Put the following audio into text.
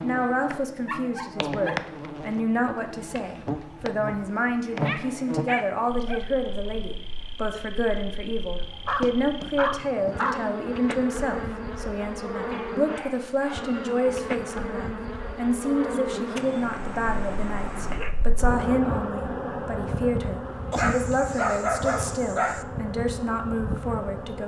Now Ralph was confused at his word, and knew not what to say, for though in his mind he had been piecing together all that he had heard of the lady, both for good and for evil, he had no clear tale to tell even to himself, so he answered nothing, looked with a flushed and joyous face on Ralph, and seemed as if she heeded not the battle of the knights, but saw him only, but he feared her, and his love for her stood still, and durst not move forward to go